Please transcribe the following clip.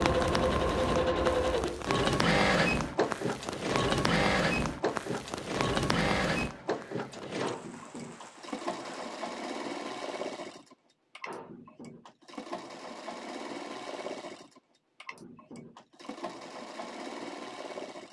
(no speech)